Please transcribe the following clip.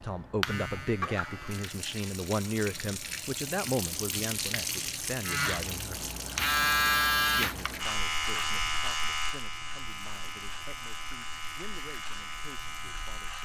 Tom opened up a big gap between his machine and the one nearest him, which at that moment was the Antoinette, which Stan was driving her. Skiing his final spurt, and it's possible to finish 100 miles at his utmost speed, win the race, and then hasten to his father's